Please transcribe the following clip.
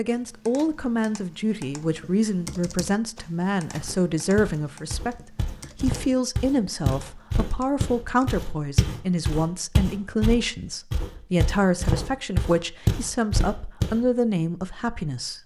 Against all the commands of duty which reason represents to man as so deserving of respect, he feels in himself a powerful counterpoise in his wants and inclinations, the entire satisfaction of which he sums up under the name of happiness.